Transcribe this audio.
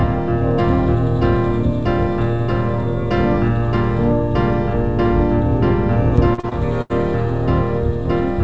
(no speech)